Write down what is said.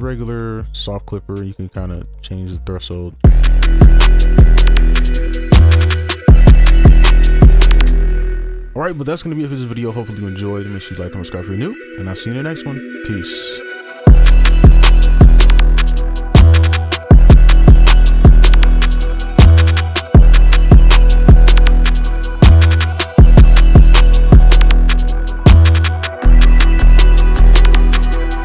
regular soft clipper, you can kind of change the threshold. All right, but that's going to be it for this video. Hopefully you enjoyed. Make sure you like, comment, subscribe if you're new, and I'll see you in the next one. Peace.